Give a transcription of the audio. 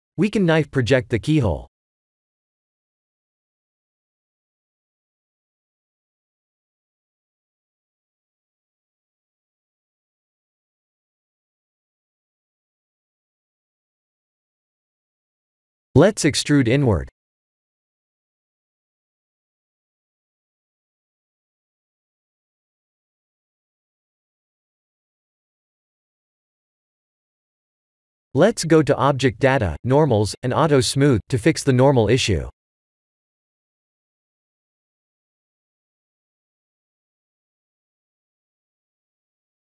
Weaken knife project the keyhole. Let's extrude inward. Let's go to Object Data, Normals, and Auto Smooth to fix the normal issue.